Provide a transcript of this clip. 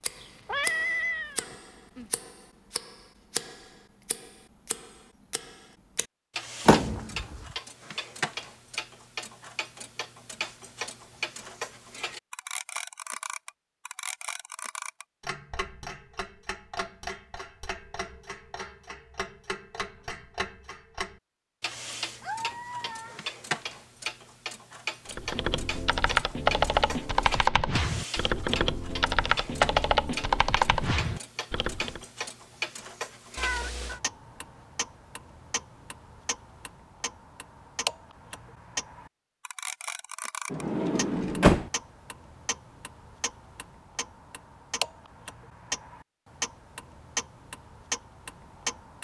(no speech)